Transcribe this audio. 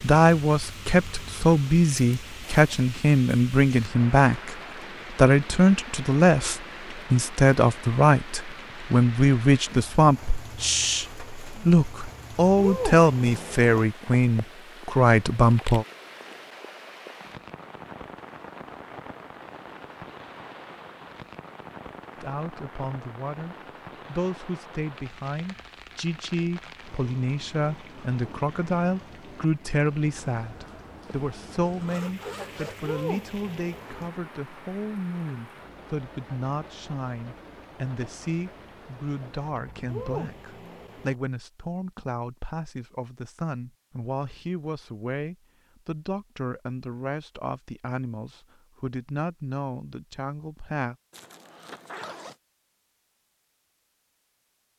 that I was kept so busy catching him and bringing him back that I turned to the left instead of the right. When we reached the swamp, "Shh! Look! Oh, tell me, Fairy Queen!" cried Bumpo. Out upon the water, those who stayed behind, Gigi, Polynesia, and the crocodile, grew terribly sad. There were so many that for a little they covered the whole moon so it would not shine, and the sea grew dark and black, like when a storm cloud passes over the sun. And while he was away, the doctor and the rest of the animals who did not know the jungle path